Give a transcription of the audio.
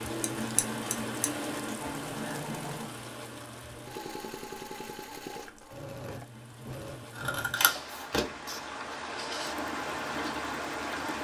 (no speech)